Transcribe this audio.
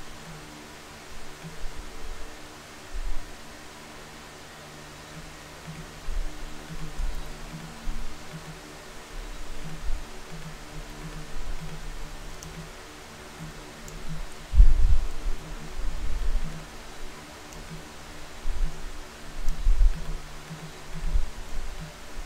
(no speech)